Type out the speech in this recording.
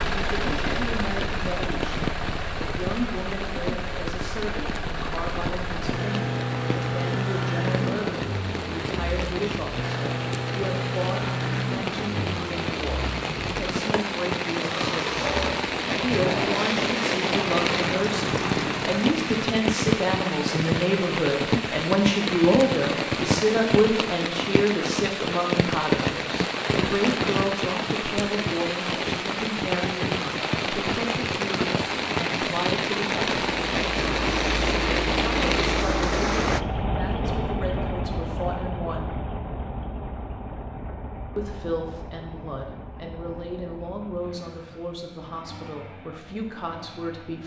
With the recently married Betty, a young woman worked as a servant in Carlisle, Pennsylvania, for then General Murray, a retired British officer who had fought in the aforementioned Indian War, and had seen great deeds of service. Here Florence received a lovely nursing, and used to tend sick animals in the neighborhood, and when she grew older, to sit up with and cheer the sick among the cottagers. The brave girl dropped the pail of water that she had been carrying, picked up the keys, and applied to the bell. After the struggle ended, battles with the redcoats were fought and won with filth and blood, and were laid in long rows on the floors of the hospital, where few cots were to be